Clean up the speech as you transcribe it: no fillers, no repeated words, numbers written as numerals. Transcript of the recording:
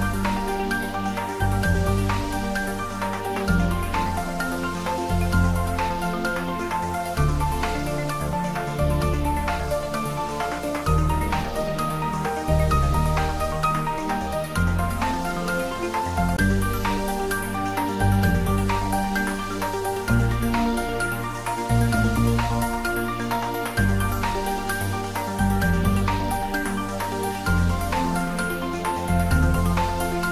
(no speech)